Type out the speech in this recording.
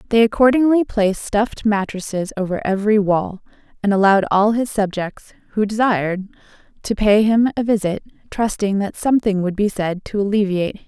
They accordingly placed stuffed mattresses over every wall, and allowed all his subjects, who desired, to pay him a visit, trusting that something would be said to alleviate